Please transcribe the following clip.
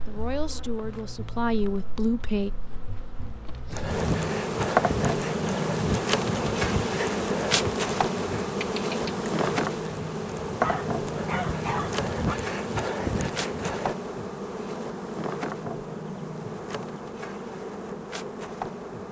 The royal steward will supply you with blue paint.